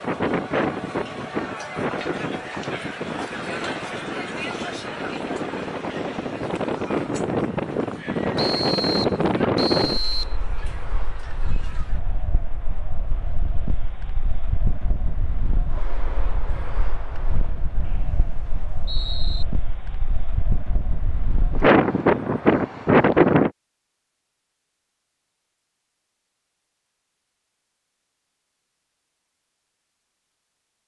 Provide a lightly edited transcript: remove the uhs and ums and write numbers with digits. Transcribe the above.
(no speech)